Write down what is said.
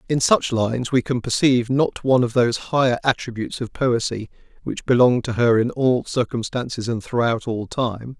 In such lines we can perceive not one of those higher attributes of poesy which belong to her in all circumstances and throughout all time,